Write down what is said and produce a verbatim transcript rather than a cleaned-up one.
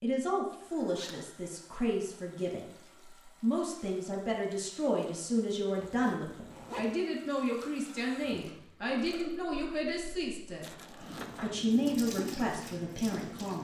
It is all foolishness, this craze for giving. Most things are better destroyed as soon as you are done with them. I didn't know your Christian name. I didn't know you had a sister. But she made her request with apparent calmness.